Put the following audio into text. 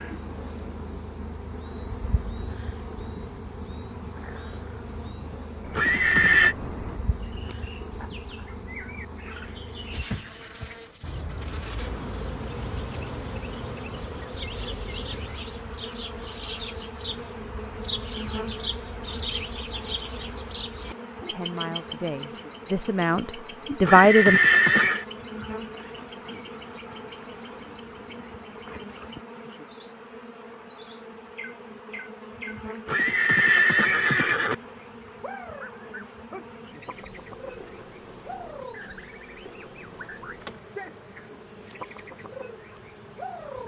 10 miles a day. This amount divided